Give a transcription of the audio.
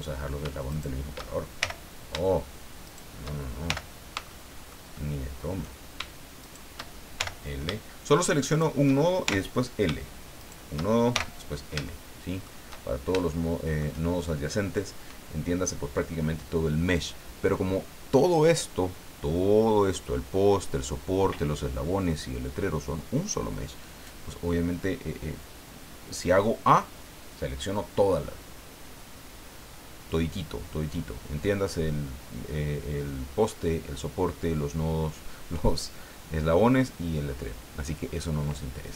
Vamos a dejarlo de carbono del mismo color. Oh, no. Ni de broma. L. Solo selecciono un nodo y después L. Un nodo, después L. ¿Sí? Para todos los nodos adyacentes, entiéndase por prácticamente todo el mesh. Pero como todo esto, el post, el soporte, los eslabones y el letrero son un solo mesh, pues obviamente si hago A, selecciono toda la toditito, entiéndase el poste, el soporte, los nodos, los eslabones y el letrero. Así que eso no nos interesa.